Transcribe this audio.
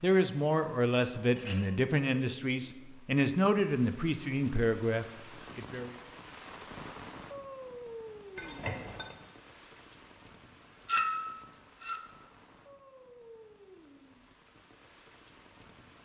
There is more or less of it in the different industries, and as noted in the preceding paragraph, it varies.